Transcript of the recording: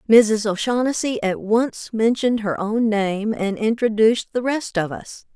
Mrs. O'Shaughnessy at once mentioned her own name and introduced the rest of us.